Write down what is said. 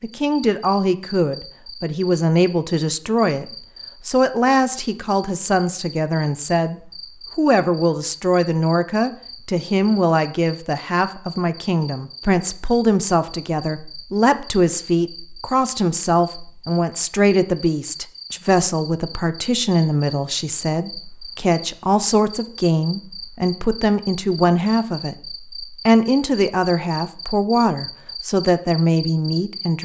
The king did all he could, but he was unable to destroy it. So at last he called his sons together and said, "Whoever will destroy the Norka, to him will I give the half of my kingdom." The prince pulled himself together, leapt to his feet, crossed himself, and went straight at the beast. "Each vessel with a partition in the middle," she said, "catch all sorts of game, and put them into one half of it, and into the other half pour water, so that there may be meat and